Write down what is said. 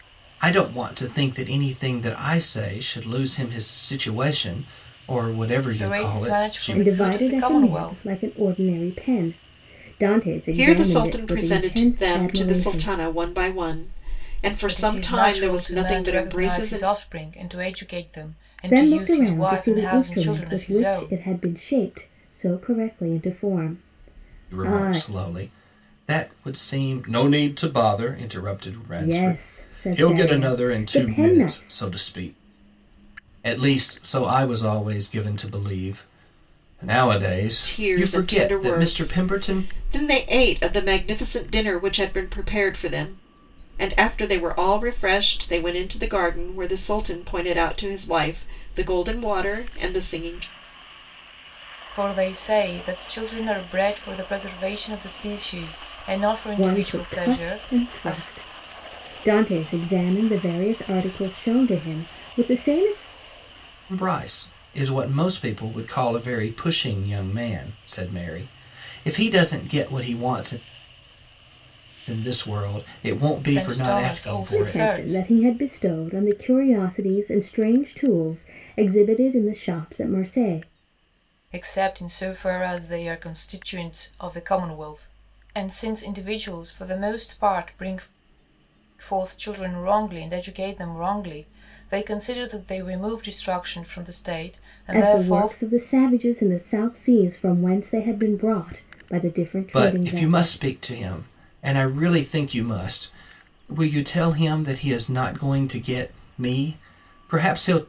I don't want to think that anything that I say should lose him his situation, or whatever you call it. And divided at the nails like an ordinary pen. Dante's Here the Sultan presented them to the Sultana one by one, and for some time there was nothing but embraces his offspring and to educate them, and then to use his wife and house and children as his own. It had been shaped so correctly into form. He remarked slowly. That would seem... No need to bother, interrupted Ransford. Yes, said He'll get another in 2 minutes, so to speak. At least, so I was always given to believe. Nowadays, you forget that Mr. Pemberton... Then they ate of the magnificent dinner which had been prepared for them, and after they were all refreshed, they went into the garden, where the Sultan pointed out to his wife the golden water and the singing. For they say that children are bred for the preservation of the species, and not for individual pleasure. Dantes examined the various articles shown to him with the same... Bryce is what most people would call a very pushing young man, said Mary. If he doesn't get what he wants in this world, it won't be for not asking for it. That he had bestowed on the curiosities and strange tools exhibited in the shops at Marseilles. Except in so far as they are constituents of the Commonwealth, and since individuals for the most part bring forth children wrongly and educate them wrongly, they consider that they remove destruction from the state, and as therefore... the works of the savages in the South Seas from whence they had been brought by the different trading vessels. But if you must speak to him, and I really think you must, will you tell him that he is not going to get me? Perhaps he'll